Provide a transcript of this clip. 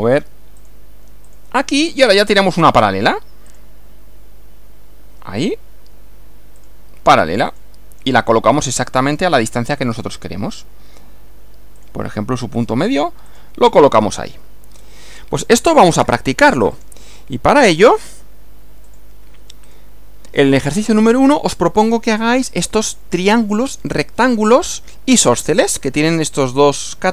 A ver. Aquí, y ahora ya tiramos una paralela. Ahí. Paralela. Y la colocamos exactamente a la distancia que nosotros queremos. Por ejemplo, su punto medio lo colocamos ahí. Pues esto vamos a practicarlo. Y para ello, en el ejercicio número 1 os propongo que hagáis estos triángulos, rectángulos isósceles que tienen estos dos